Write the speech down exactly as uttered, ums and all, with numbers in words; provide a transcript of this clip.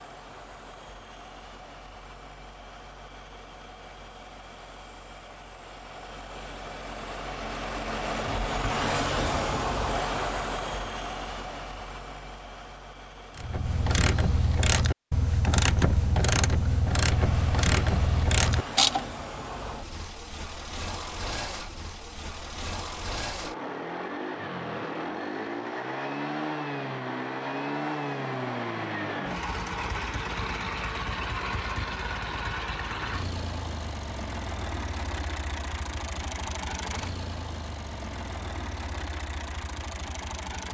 (no speech)